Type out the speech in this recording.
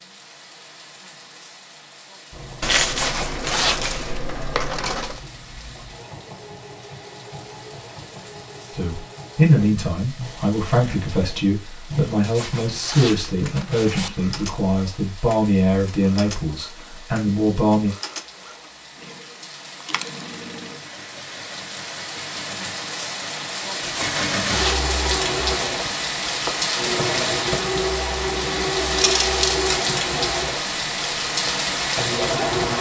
2. In the meantime, I will frankly confess to you that my health most seriously and urgently requires the balmy air of dear Naples, and the more balmy...